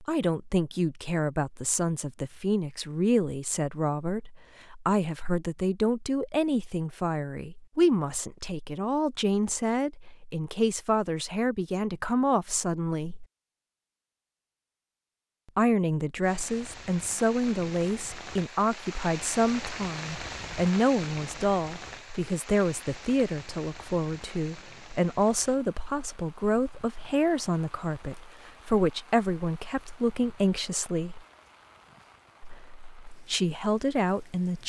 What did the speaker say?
"I don't think you'd care about the Sons of the Phoenix, really," said Robert. "I have heard that they don't do anything fiery." "We mustn't take it all," Jane said, in case Father's hair began to come off suddenly. Ironing the dresses and sewing the lace occupied some time, and no one was dull, because there was the theater to look forward to, and also the possible growth of hairs on the carpet, for which everyone kept looking anxiously. She held it out in the